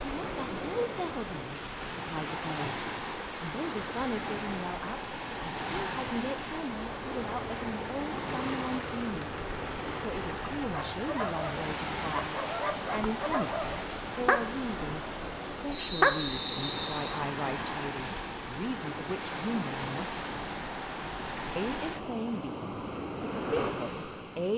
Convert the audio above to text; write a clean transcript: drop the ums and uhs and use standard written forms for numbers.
Well, that is all settled then, cried the Fairy. And though the sun is getting well up, I think I can get to your master without letting the old Sunman see me, for it is cool and shady along the way to the farm, and anyways there are reasons, special reasons, why I ride Toady, reasons of which you know nothing. A is plain B, B, A